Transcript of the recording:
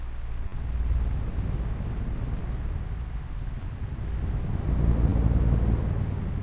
(no speech)